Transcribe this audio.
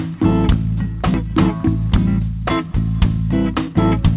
(no speech)